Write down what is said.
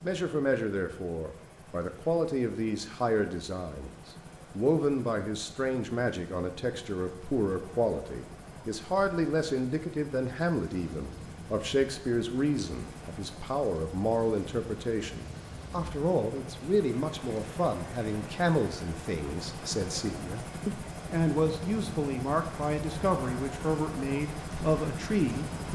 Measure for measure, therefore, by the quality of these higher designs, woven by his strange magic on a texture of poorer quality, is hardly less indicative than Hamlet even, of Shakespeare's reason, of his power of moral interpretation. After all, it's really much more fun having camels and things, said Celia. And was usefully marked by a discovery which Herbert made of a tree